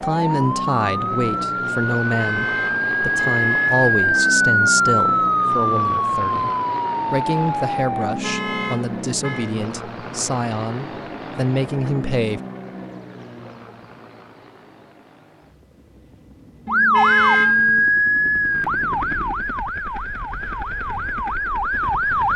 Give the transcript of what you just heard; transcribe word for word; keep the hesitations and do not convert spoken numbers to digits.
Time and tide wait for no man, but time always stands still for a woman of thirty, breaking the hairbrush on the disobedient scion, then making him pay.